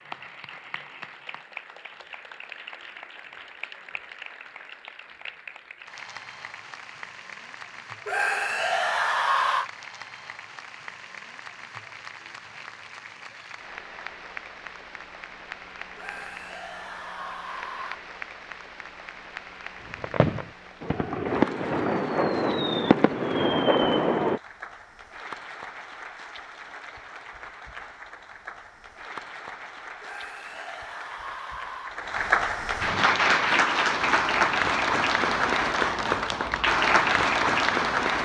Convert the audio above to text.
(no speech)